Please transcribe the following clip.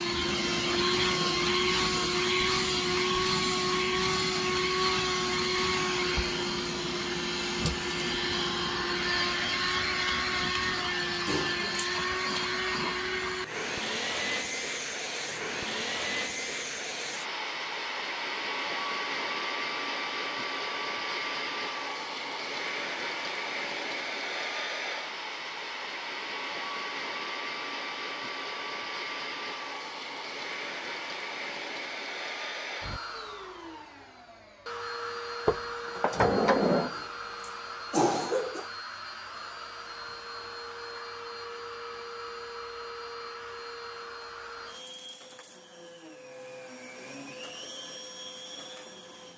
(no speech)